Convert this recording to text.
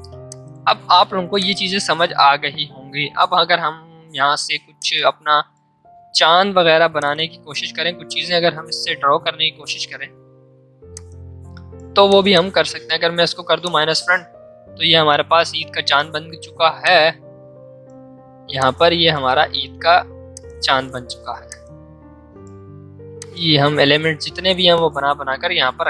अब आप लोगों को ये चीज़ें समझ आ गई होंगी। अब अगर हम यहाँ से कुछ अपना चांद वगैरह बनाने की कोशिश करें, कुछ चीज़ें अगर हम इससे ड्रॉ करने की कोशिश करें तो वो भी हम कर सकते हैं। अगर मैं इसको कर दूं माइनस फ्रंट तो ये हमारे पास ईद का चांद बन चुका है। यहाँ पर ये हमारा ईद का चांद बन चुका है। ये हम एलिमेंट जितने भी हैं वो बना कर यहाँ पर